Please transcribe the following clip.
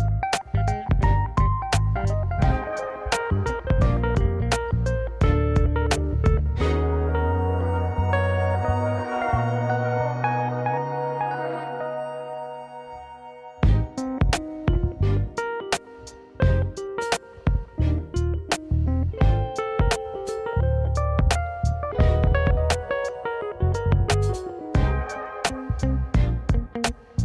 (no speech)